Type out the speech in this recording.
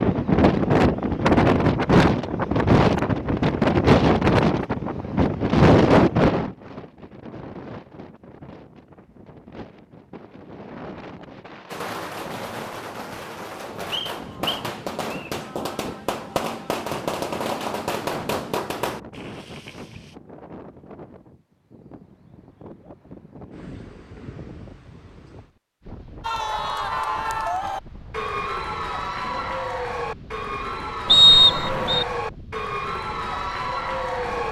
(no speech)